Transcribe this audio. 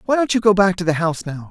Why don't you go back to the house now?